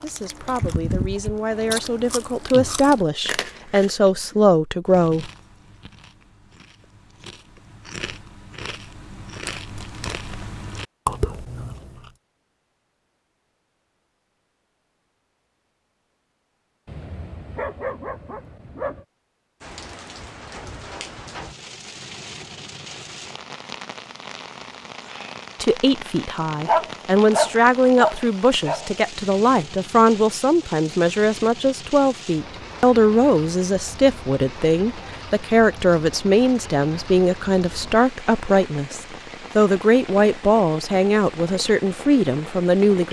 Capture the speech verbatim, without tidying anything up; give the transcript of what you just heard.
This is probably the reason why they are so difficult to establish, and so slow to grow. To eight feet high, and when straggling up through bushes to get to the light, a frond will sometimes measure as much as twelve feet. Elder rose is a stiff-wooded thing, the character of its main stems being a kind of stark uprightness, though the great white balls hang out with a certain freedom from the newly